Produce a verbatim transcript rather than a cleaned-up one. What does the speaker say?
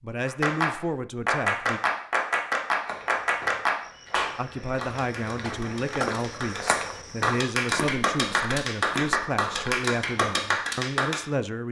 But as they moved forward to attack, they occupied the high ground between Lick and Owl Creeks. That his and the Southern troops met in a fierce clash shortly after dawn. Army at its leisure